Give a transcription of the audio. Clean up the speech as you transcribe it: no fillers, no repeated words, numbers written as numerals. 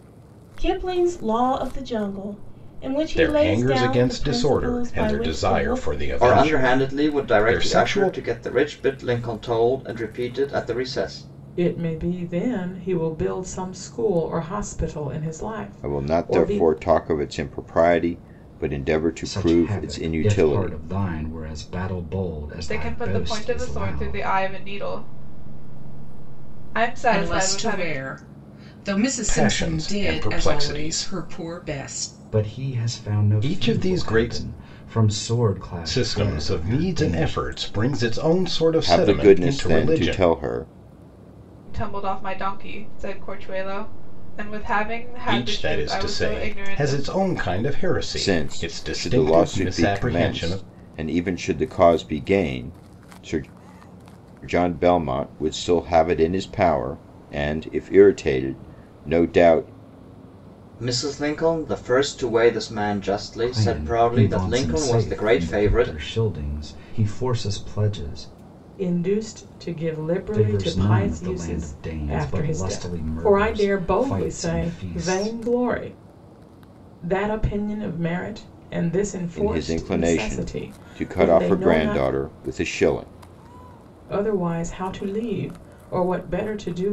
Kipling's Law of the Jungle, in which he lays down against disorder and their desire for the avenger. Or underhandedly would direct the effort to get the rich bit Lincoln told and repeated at the recess. It may be then he will build some school or hospital in his life. I will not therefore talk of its impropriety, but endeavor to prove its inutility. Part of thine were as battle bold as they can put the point of the sword through the eye of a needle. I'm satisfied with having... Though Mrs. Simpson did, as always, her poor best. But he has found no each of these great from sword class systems of needs and efforts brings its own sort of sediment into religion. Have the goodness then to tell her. Tumbled off my donkey, said Corchuelo, and with having had each, that is to say, has its own kind of heresy, since its distinctive misapprehension of... And even should the cause be gained, Sir John Belmont would still have it in his power, and, if irritated, no doubt... Mrs. Lincoln, the first to weigh this man justly, said proudly that Lincoln was the great favorite. Shieldings, he forces pledges. Induced to give liberally to pious uses after his death. For I dare boldly say, vain glory. That opinion of merit and this enforced in his inclination to cut off her granddaughter with a shilling. Otherwise how to leave, or what better to do